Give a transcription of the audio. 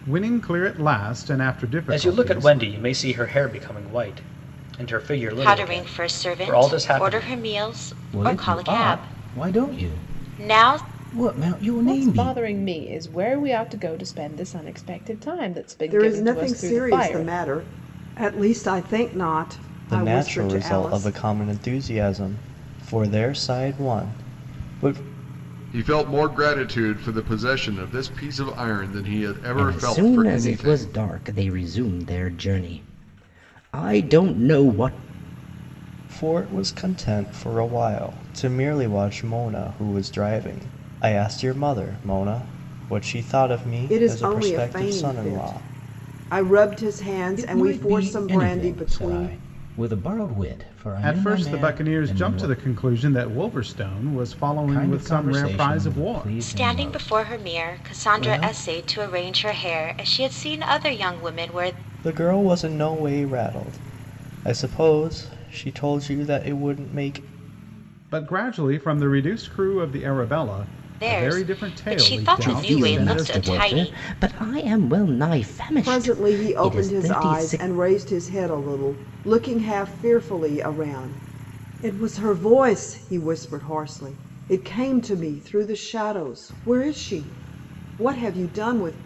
Winning clear at last, and after difficulties... As you look at Wendy, you may see her hair becoming white, and her figure little again. How to ring for a servant, for all this order her meals, or call a cab. Why don't you? Now... What mount your name? What's bothering me is where we ought to go to spend this unexpected time that's been given to us through the fire. There is nothing serious the matter. At least I think not. The natural result of a common enthusiasm for their side won. But he felt more gratitude for the possession of this piece of iron than he had ever felt for anything. As soon as it was dark, they resumed their journey. I don't know what... Fort was content for a while to merely watch Mona, who was driving. I asked your mother, Mona, what she thought of me as a prospective son-in-law. I rubbed his hands and we forced some brandy between... With a borrowed wit, for I At first, the Buccaneers jumped to the conclusion that Wolverstone was following with some rare prize of war. Standing before her mirror, Cassandra essayed to arrange her hair as she had seen other young women wear. The girl was in no way rattled. I suppose she told you that it wouldn't make... But gradually, from the reduced crew of the Arabella, a very different tale but she thought the new way looked so tiny. But I am well nigh famished. Presently he opened his eyes and raised his head a little, looking half fearfully around. It was her voice, he whispered hoarsely. It came to me through the shadows. Where is she? What have you done with